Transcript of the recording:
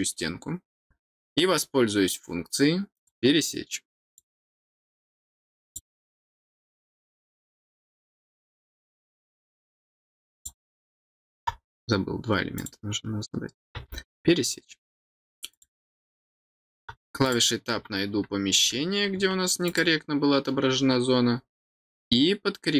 стенку и воспользуюсь функцией «Пересечь». Забыл, 2 элемента нужно задать. Пересечь. Клавишей Tab найду помещение, где у нас некорректно была отображена зона, и подкорректирую